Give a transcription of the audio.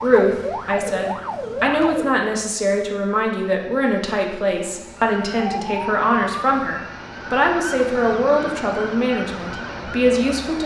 Ruth, I said, I know it's not necessary to remind you that we're in a tight place. I intend to take her honors from her, but I will save her a world of trouble in management, be as useful to